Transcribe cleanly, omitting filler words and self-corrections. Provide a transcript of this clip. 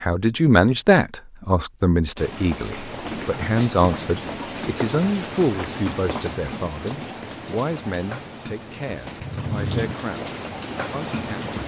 "How did you manage that?" asked the minister eagerly. But Hans answered, "It is only fools who boast of their farthing. Wise men take care to hide their crowns."